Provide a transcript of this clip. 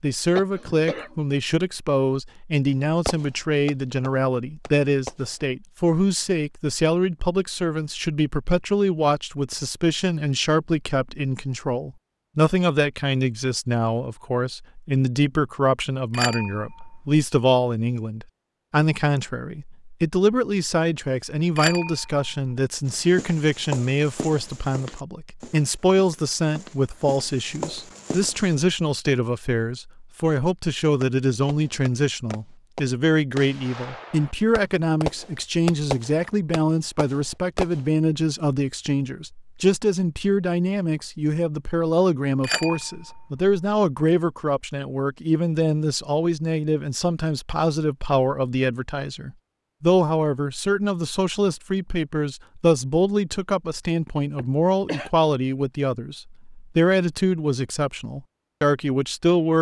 They serve a clique whom they should expose and denounce and betray the generality, that is, the state, for whose sake the salaried public servants should be perpetually watched with suspicion and sharply kept in control. Nothing of that kind exists now, of course, in the deeper corruption of modern Europe, least of all in England. On the contrary, it deliberately sidetracks any vital discussion that sincere conviction may have forced upon the public, and spoils the scent with false issues. This transitional state of affairs, for I hope to show that it is only transitional, is a very great evil. In pure economics, exchange is exactly balanced by the respective advantages of the exchangers. Just as in pure dynamics, you have the parallelogram of forces. But there is now a graver corruption at work even than this always negative and sometimes positive power of the advertiser. Though, however, certain of the socialist free papers thus boldly took up a standpoint of moral equality with the others, their attitude was exceptional. Which still worked